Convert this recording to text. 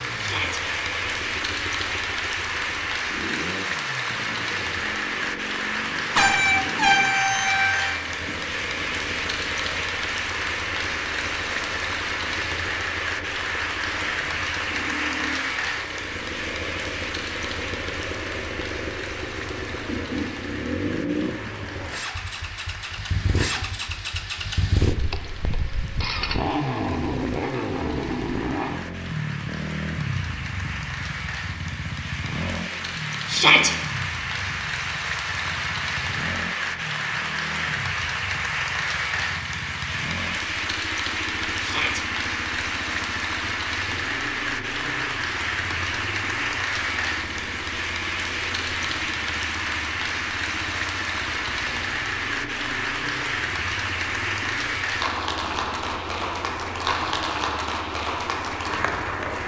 Shit!